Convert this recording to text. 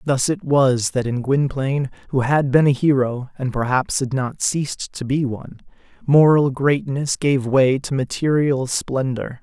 Thus it was that in Gwynplaine, who had been a hero, and perhaps had not ceased to be one, moral greatness gave way to material splendor.